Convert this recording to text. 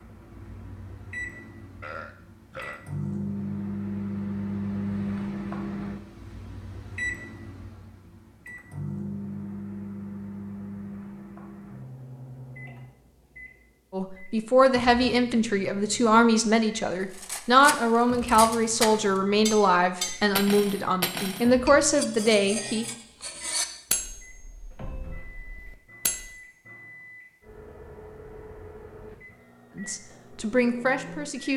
Before the heavy infantry of the two armies met each other, not a Roman cavalry soldier remained alive and unwounded on the field. In the course of the day, to bring fresh persecution